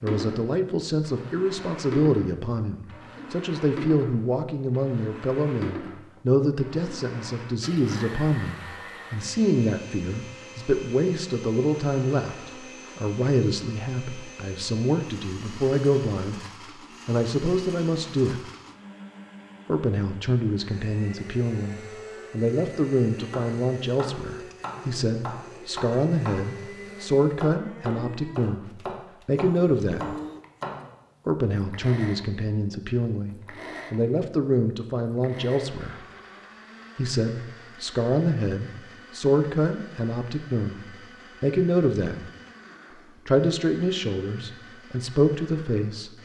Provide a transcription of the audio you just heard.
There was a delightful sense of irresponsibility upon him, such as they feel who, walking among their fellow men, know that the death sentence of disease is upon them, and seeing that fear, spit waste of the little time left, are riotously happy. I have some work to do before I go blind, and I suppose that I must do it. Torpenhow turned to his companions appealingly, and they left the room to find lunch elsewhere. He said, "Scar on the head, sword cut, and optic nerve. Make a note of that." Torpenhow turned to his companions appealingly, and they left the room to find lunch elsewhere. He said, "Scar on the head, sword cut, and optic nerve. Make a note of that." Tried to straighten his shoulders, and spoke to the face